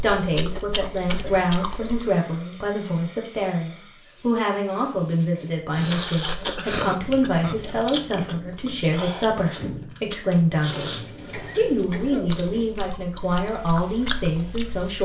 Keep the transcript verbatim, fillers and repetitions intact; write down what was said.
Dantès was at length roused from his reverie by the voice of Faria, who, having also been visited by his jailer, had come to invite his fellow sufferer to share his supper. Exclaimed Dantès, "Do you really believe I can acquire all these things in so short a time?"